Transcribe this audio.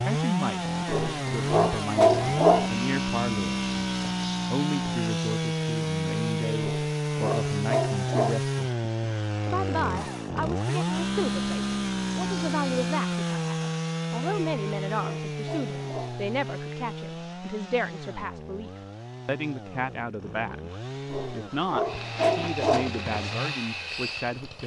Captain Mike was the near Parlour, only to be resorted to on rainy days or overnight when too restless. By the by, I was forgetting the silver plate. What is the value of that which I have? Although many men-at-arms had pursued him, they never could catch him, and his daring surpassed belief. Letting the cat out of the bag. If not, he that made the bad bargain was said